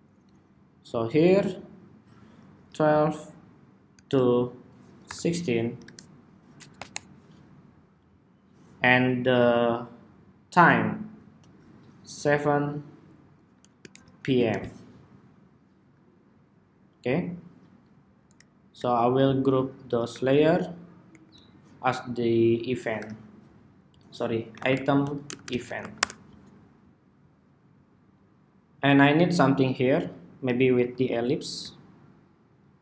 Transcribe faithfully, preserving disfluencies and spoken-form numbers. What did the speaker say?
So here twelve to sixteen, and the time seven p m Okay, so I will group those layers as the event, sorry, item event. And I need something here, maybe with the ellipse.